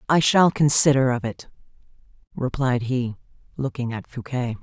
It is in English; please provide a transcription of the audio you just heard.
"I shall consider of it," replied he, looking at Fouquet.